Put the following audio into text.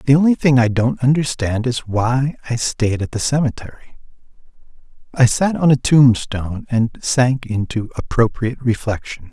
The only thing I don't understand is why I stayed at the cemetery. I sat on a tombstone and sank into appropriate reflection.